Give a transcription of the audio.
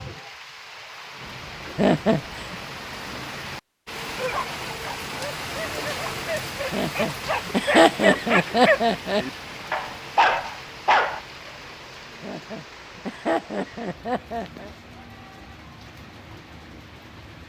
(no speech)